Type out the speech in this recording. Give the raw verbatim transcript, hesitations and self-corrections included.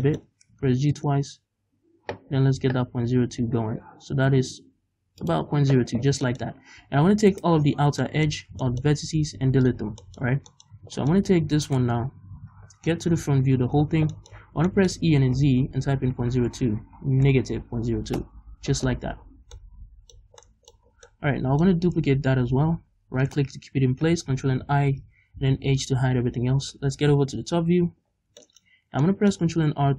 bit, press G twice, and let's get that zero point zero two going. So that is about zero point zero two, just like that. And I'm going to take all of the outer edge of the vertices and delete them. All right, so I'm going to take this one now, get to the front view, the whole thing. I want to press E and then Z and type in zero point zero two, negative zero point zero two, just like that. All right, now I'm going to duplicate that as well. Right click to keep it in place, Control and I, and then H to hide everything else. Let's get over to the top view. I'm going to press Control and R